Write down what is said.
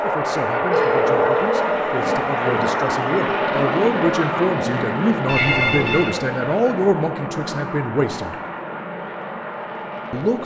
If it so happens that the job opens is to upload this dressing room, a room which informs you that you've not even been noticed and that all your monkey tricks have been wasted. Look